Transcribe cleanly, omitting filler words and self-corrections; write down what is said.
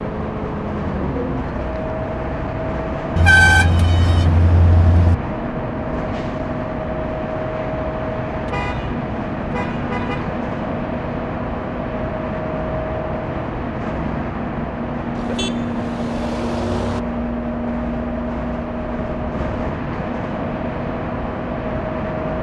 (no speech)